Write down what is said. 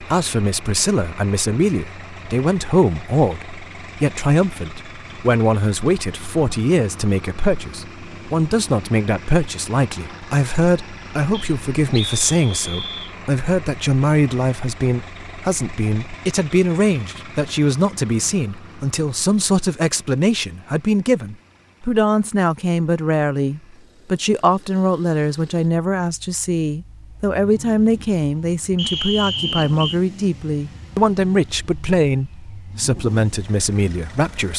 As for Miss Priscilla and Miss Amelia, they went home awed, yet triumphant. When one has waited 40 years to make a purchase, one does not make that purchase lightly. I hope you'll forgive me for saying so, I've heard that your married life hasn't been. It had been arranged that she was not to be seen until some sort of explanation had been given. Prudence now came but rarely, but she often wrote letters which I never asked to see, though every time they came they seemed to preoccupy Marguerite deeply. I want them rich but plain, supplemented Miss Amelia rapturously.